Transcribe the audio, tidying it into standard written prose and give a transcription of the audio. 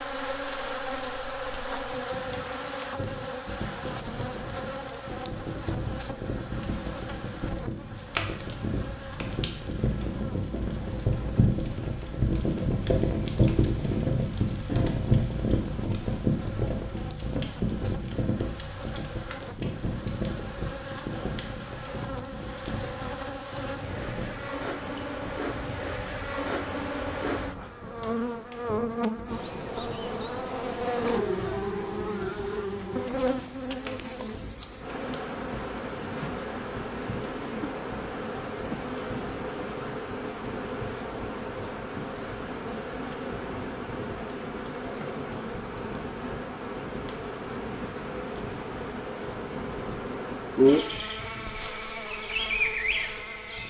(no speech)